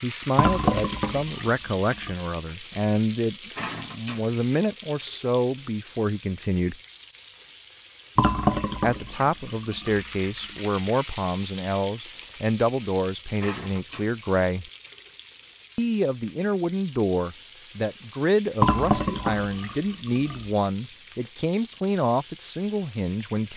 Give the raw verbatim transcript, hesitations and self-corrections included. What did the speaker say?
He smiled at some recollection or other, and it was a minute or so before he continued. At the top of the staircase were more palms and aloes and double doors painted in a clear gray. The key of the inner wooden door, that grid of rusty iron, didn't need one. It came clean off its single hinge when